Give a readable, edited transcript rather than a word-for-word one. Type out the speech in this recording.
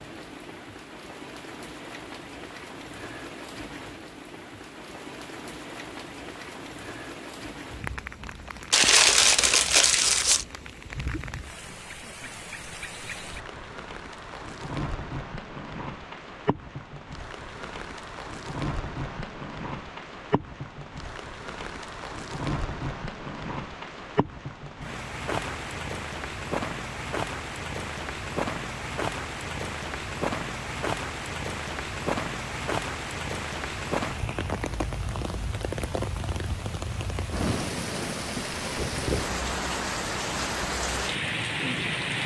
(no speech)